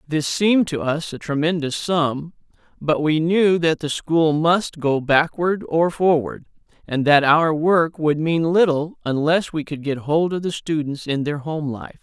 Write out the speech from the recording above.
This seemed to us a tremendous sum, but we knew that the school must go backward or forward, and that our work would mean little unless we could get hold of the students in their home life.